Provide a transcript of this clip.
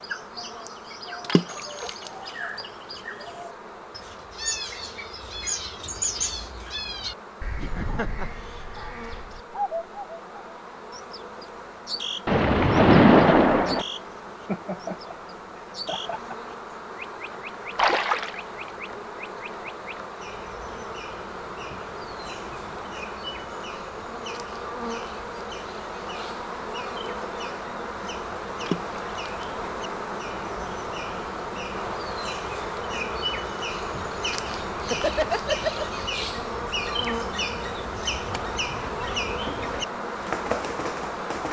(no speech)